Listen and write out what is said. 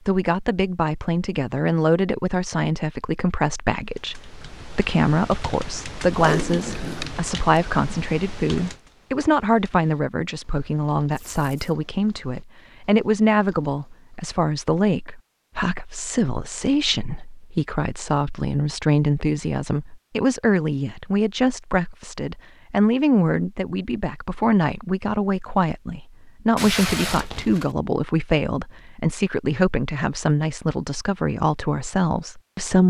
So we got the big biplane together and loaded it with our scientifically compressed baggage. The camera, of course, the glasses, a supply of concentrated food. It was not hard to find the river just poking along that side till we came to it, and it was navigable as far as the lake. "Talk of civilization," he cried softly in restrained enthusiasm. It was early yet. We had just breakfasted, and leaving word that we'd be back before night, we got away quietly, not wishing to be thought too gullible if we failed, and secretly hoping to have some nice little discovery all to ourselves. Some